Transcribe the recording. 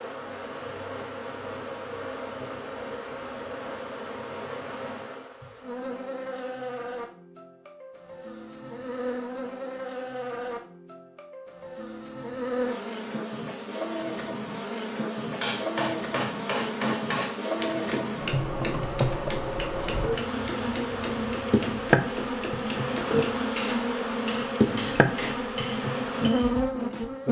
(no speech)